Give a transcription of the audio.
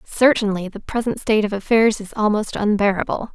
Certainly, the present state of affairs is almost unbearable.